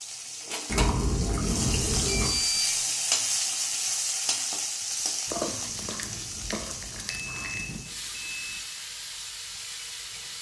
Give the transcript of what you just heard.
(no speech)